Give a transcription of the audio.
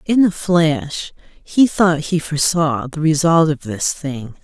In a flash, he thought he foresaw the result of this thing.